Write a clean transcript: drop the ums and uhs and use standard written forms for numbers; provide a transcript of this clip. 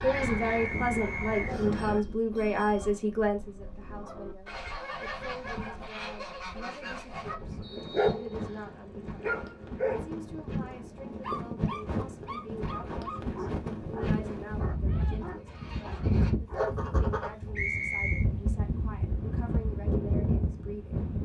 It is a very pleasant light in Tom's blue-gray eyes as he glances at the house window. It folds in his brow, never disappears, but it is not unbecoming. It seems to imply a strength of will that may possibly be without conscience, arising now of their gentlest pleasure. The feeling gradually subsided, and he sat quiet, recovering the regularity of his breathing.